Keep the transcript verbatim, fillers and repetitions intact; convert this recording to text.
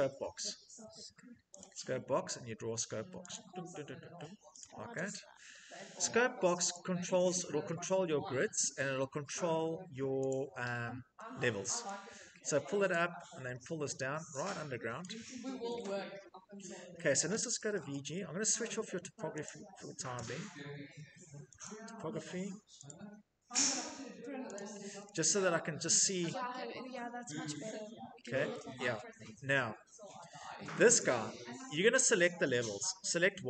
square box. Square box, and you draw a square box. Dun, dun, dun, dun, dun, like that. Square box controls, it'll control your grids and it'll control your um, levels. So pull it up and then pull this down right underground. Okay, so let's just go to V G. I'm going to switch off your topography for the time being. Topography. Just so that I can just see. Yeah, that's much better. Okay, yeah. Now, this guy, you're going to select the levels. Select